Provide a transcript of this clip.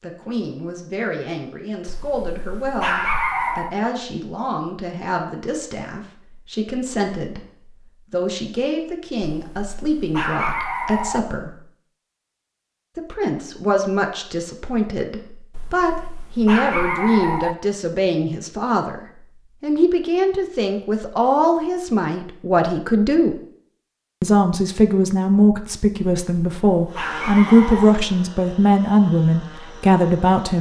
The queen was very angry and scolded her well, but as she longed to have the distaff, she consented, though she gave the king a sleeping draught at supper. The prince was much disappointed, but he never dreamed of disobeying his father, and he began to think with all his might what he could do. In his arms his figure was now more conspicuous than before, and a group of Russians, both men and women, gathered about him.